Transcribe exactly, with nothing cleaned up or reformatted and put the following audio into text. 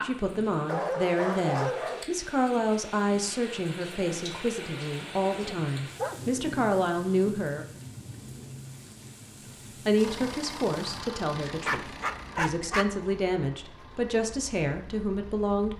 She put them on, there and then, Miss Carlyle's eyes searching her face inquisitively all the time. Mister Carlyle knew her, and he took his course to tell her the truth. It was extensively damaged, but Justice Hare, to whom it belonged,